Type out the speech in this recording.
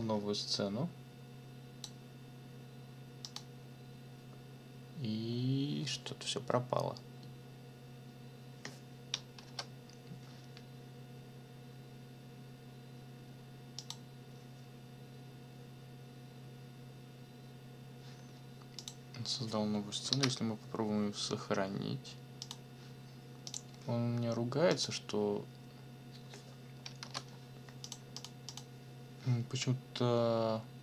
Новую сцену. И что-то все пропало. Создал новую сцену. Если мы попробуем ее сохранить, он мне ругается, что почему-то